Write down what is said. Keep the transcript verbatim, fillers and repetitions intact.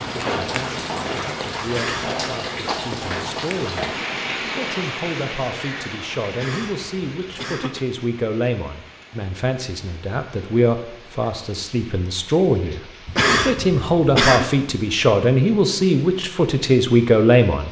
We are about to keep on scoring. Let him hold up our feet to be shod, and he will see which foot it is we go lame on. Man fancies, no doubt, that we are fast asleep in the straw here. Let him hold up our feet to be shod, and he will see which foot it is we go lame on.